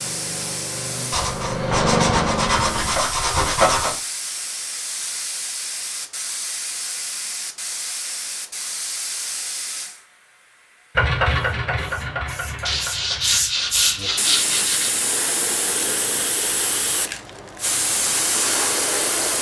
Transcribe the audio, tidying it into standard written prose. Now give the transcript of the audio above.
(no speech)